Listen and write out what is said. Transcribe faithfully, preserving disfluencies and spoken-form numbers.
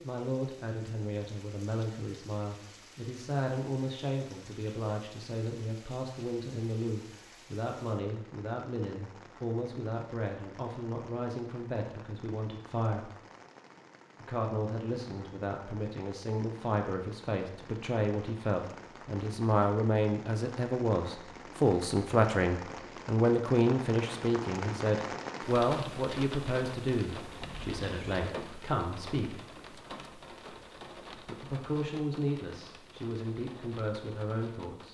My lord, added Henrietta with a melancholy smile, it is sad and almost shameful to be obliged to say that we have passed the winter in the Louvre, without money, without linen, almost without bread, and often not rising from bed because we wanted fire. The cardinal had listened without permitting a single fibre of his face to betray what he felt, and his smile remained as it ever was, false and flattering. And when the queen finished speaking, he said, "Well, what do you propose to do?" She said at length, "Come, speak." But the precaution was needless. She was in deep converse with her own thoughts.